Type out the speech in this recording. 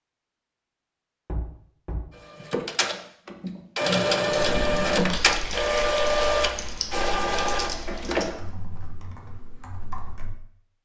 (no speech)